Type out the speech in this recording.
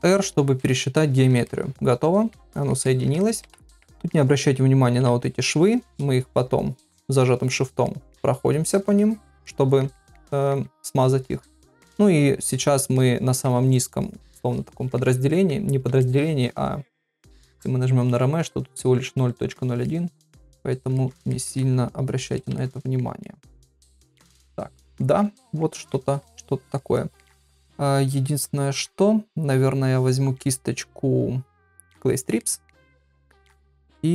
R, чтобы пересчитать геометрию. Готово, оно соединилось. Тут не обращайте внимания на вот эти швы, мы их потом зажатым шифтом проходимся по ним, чтобы смазать их. Ну и сейчас мы на самом низком, условно таком подразделении, не подразделении, а если мы нажмем на Ромеш, то тут всего лишь 0.01, поэтому не сильно обращайте на это внимание. Так, да, вот что-то такое. Единственное, что, наверное, я возьму кисточку Clay Strips